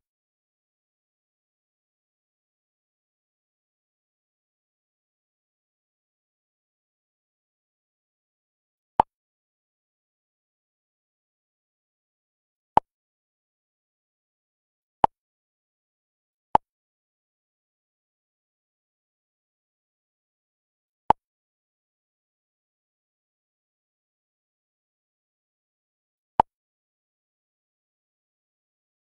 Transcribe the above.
(no speech)